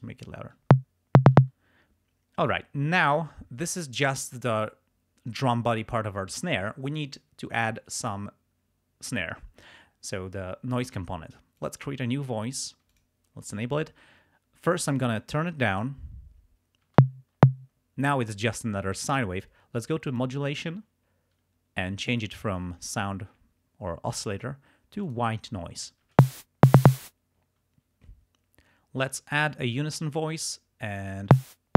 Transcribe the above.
Make it louder. All right, now this is just the drum body part of our snare. We need to add some snare, so the noise component. Let's create a new voice. Let's enable it. First, I'm gonna turn it down. Now it's just another sine wave. Let's go to modulation and change it from sound or oscillator to white noise. Let's add a unison voice and